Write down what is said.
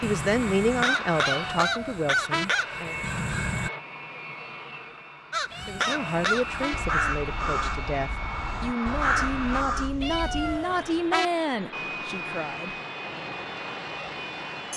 He was then leaning on his elbow, talking to Wilson, and there was now hardly a trace of his late approach to death. "You naughty, naughty, naughty, naughty man!" she cried.